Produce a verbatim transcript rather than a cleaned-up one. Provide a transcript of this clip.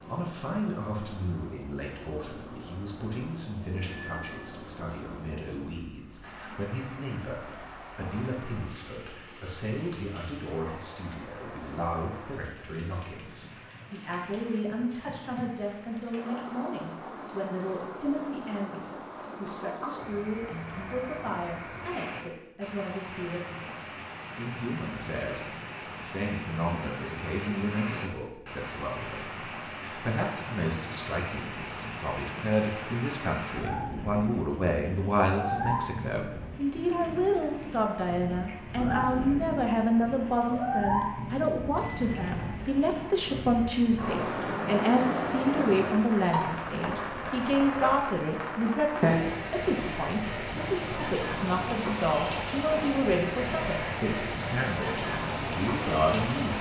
On a fine afternoon in late autumn, he was putting some finishing touches to a study of meadow weeds when his neighbour, Adela Pinsford, assailed the outer door of his studio with loud, peremptory knockings. The apple lay untouched on her desk until the next morning, when little Timothy Andrews, who swept the school and kindled the fire, annexed it as one of his prerequisites. In human affairs, the same phenomenon is occasionally noticeable, said Sir Lulworth. Perhaps the most striking instance of it occurred in this country while you were away in the wilds of Mexico. Indeed I will, sobbed Diana, and I'll never have another bosom friend. I don't want to have. He left the ship on Tuesday, and as it steamed away from the landing stage, he gazed after it regretfully. At this point, Missus Coppets knocked at the door to know if we were ready for supper. It's Stanford. You regard him